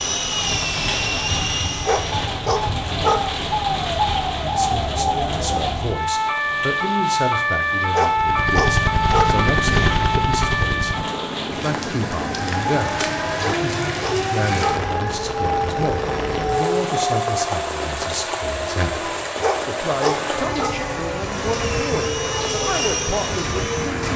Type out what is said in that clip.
Snakes only smell poison, but when you satisfactory they not really taste. So next door, at Mrs. Place, life creep on in Veras, ran over by Mrs. Crowther's milk, and all was like as happy as Mrs. Crane's hen. Replied, "Tell me, chicken, what you want to do, and I will partly drink tea